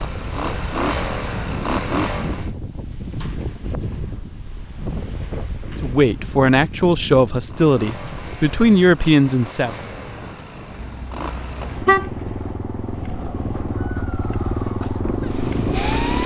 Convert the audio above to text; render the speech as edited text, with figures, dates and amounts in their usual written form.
To wait for an actual show of hostility between Europeans and South.